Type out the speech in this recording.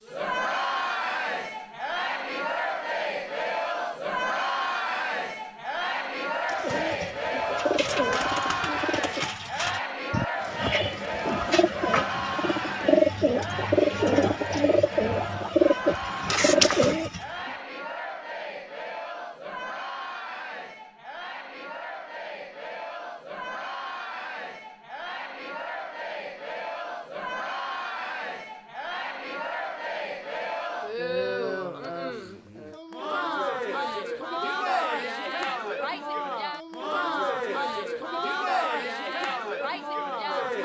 Surprise! Happy birthday, Bill! Surprise! Happy birthday, Bill! Surprise! Happy birthday, Bill! Surprise! Happy birthday, Bill! Surprise! Happy birthday, Bill! Surprise! Happy birthday, Bill! Surprise! Happy birthday, Bill! Surprise! Happy birthday, Bill! Come on. Write it down.